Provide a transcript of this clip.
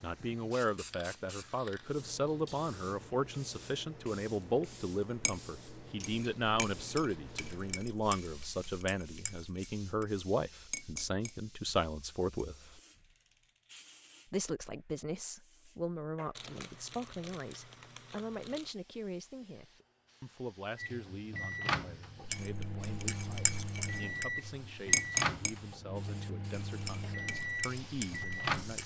not being aware of the fact that her father could have settled upon her a fortune sufficient to enable both to live in comfort. He deemed it now an absurdity to dream any longer of such a vanity as making her his wife, and sank into silence forthwith. "This looks like business," Wilma remarked to me with sparkling eyes, and I might mention a curious thing here. Full of last year's leaves onto the fire, which made the flame leap higher, and the encompassing shades weave themselves into a denser concept, turning eve into night.